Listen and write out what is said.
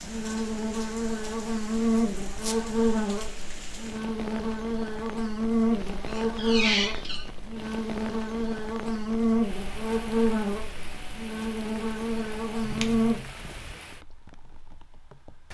(no speech)